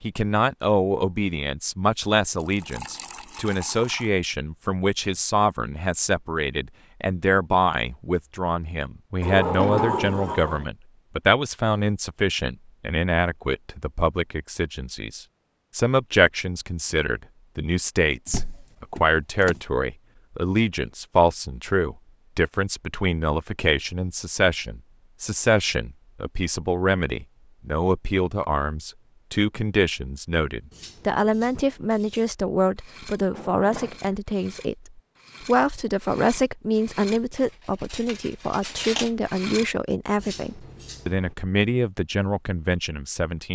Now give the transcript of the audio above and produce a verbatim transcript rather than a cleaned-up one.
he cannot owe obedience, much less allegiance, to an association from which his sovereign has separated and thereby withdrawn him. We had no other general government, but that was found insufficient and inadequate to the public exigencies. Some objections considered: the new states, acquired territory, allegiance false and true, difference between nullification and secession, secession, a peaceable remedy, no appeal to arms, two conditions noted. The Alimentive manages the world, but the thoracic entertains it. Wealth to the thoracic means unlimited opportunity for achieving the unusual in everything. Within a committee of the General Convention of seventeen